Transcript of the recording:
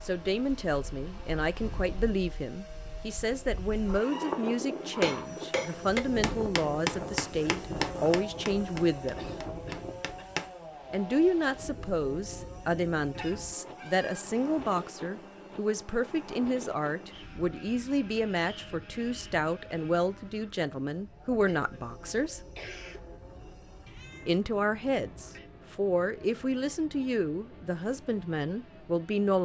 So Damon tells me, and I can quite believe him, he says that when modes of music change, the fundamental laws of the state always change with them. And do you not suppose, Adeimantus, that a single boxer, who was perfect in his art, would easily be a match for 2 stout and well-to-do gentlemen who were not boxers? Into our heads, for if we listen to you, the husbandman will be no